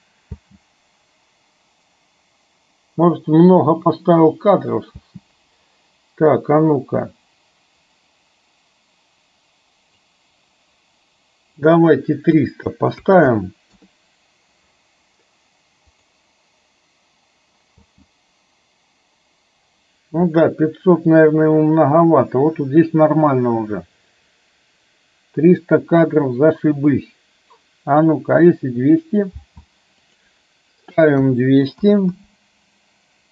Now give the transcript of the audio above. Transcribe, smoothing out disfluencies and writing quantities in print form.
Может, много поставил кадров. Так, а ну-ка. Давайте 300 поставим. Ну да, 500, наверное, ему многовато. Вот тут здесь нормально уже. 300 кадров зашибись. А ну-ка, а если 200? Ставим 200.